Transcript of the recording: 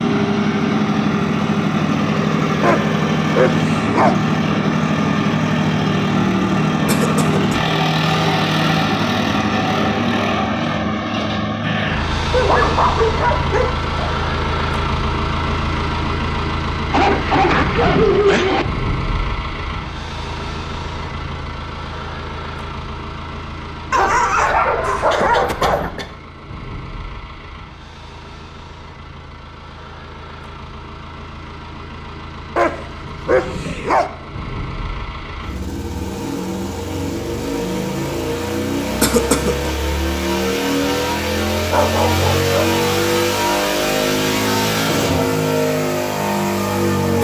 (no speech)